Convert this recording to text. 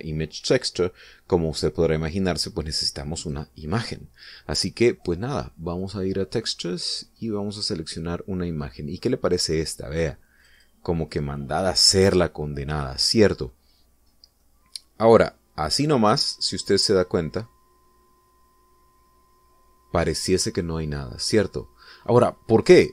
image texture, como usted podrá imaginarse, pues necesitamos una imagen. Así que, pues nada, vamos a ir a Textures y vamos a seleccionar una imagen. ¿Y qué le parece esta? Vea, como que mandada a ser la condenada, ¿cierto? Ahora, así nomás, si usted se da cuenta, pareciese que no hay nada, ¿cierto? Ahora, ¿por qué?